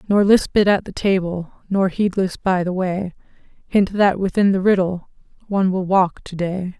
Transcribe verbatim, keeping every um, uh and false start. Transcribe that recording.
nor lisp it at the table, nor heedless by the way, hint that within the riddle one will walk today.